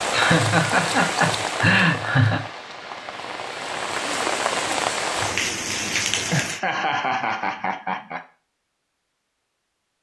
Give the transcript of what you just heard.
(no speech)